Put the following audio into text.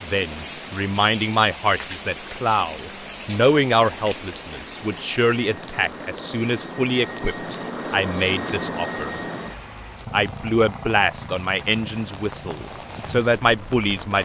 Then, reminding my hearties that Clow, knowing our helplessness, would surely attack as soon as fully equipped, I made this offer. I blew a blast on my engine's whistle, so that my bullies might